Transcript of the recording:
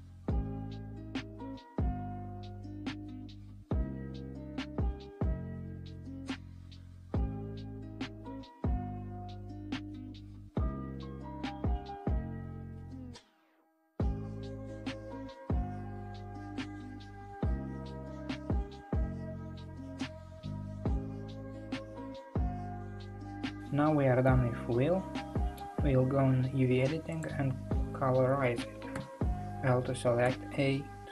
Now we are done with wheel. We'll go on UV editing and colorize it. Well, to select A